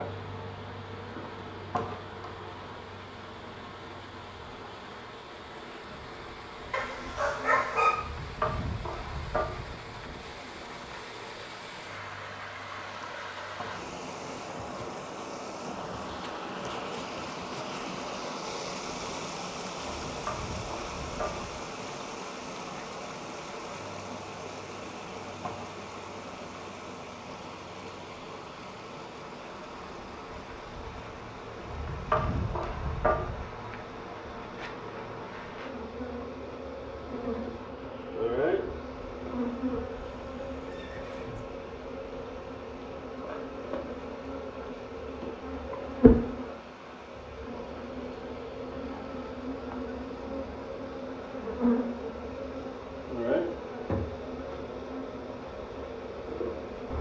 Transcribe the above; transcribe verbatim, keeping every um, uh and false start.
All right.